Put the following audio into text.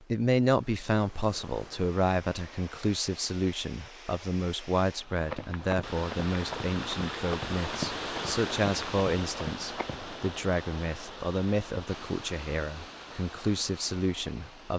It may not be found possible to arrive at a conclusive solution of the most widespread and therefore the most ancient folk myths, such as, for instance, the dragon myth or the myth of the Kuchahera. Conclusive solution of